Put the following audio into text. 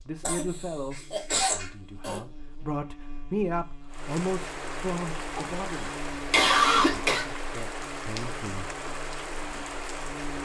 This little fellow, pointing to Hal, brought me up almost from the bottom.